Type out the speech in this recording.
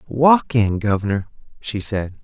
"Walk in, Governor," she said.